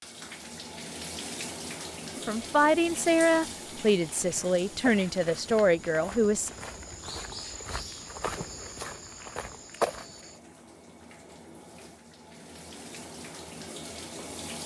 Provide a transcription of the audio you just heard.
From fighting, Sarah? Pleaded Cicely, turning to the story girl who was...